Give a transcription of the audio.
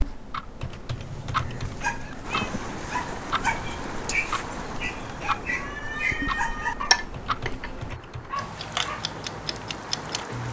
(no speech)